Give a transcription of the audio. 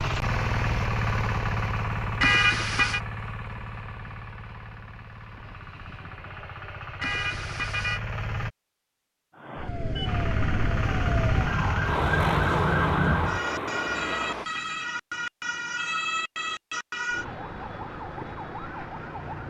(no speech)